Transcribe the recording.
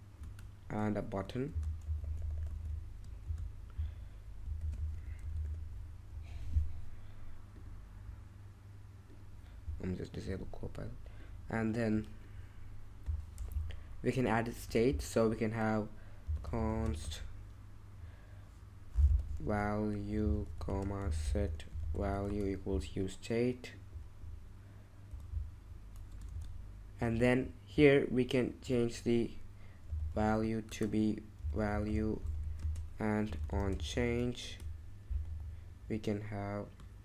and a button. Let me just disable Copilot, and then we can add a state, so we can have const value comma set value equals useState, and then here we can change the value to be value, and on change we can have